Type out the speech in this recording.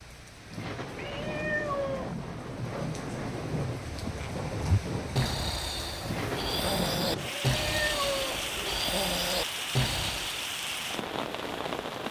(no speech)